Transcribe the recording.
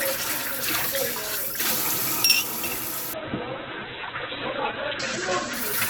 (no speech)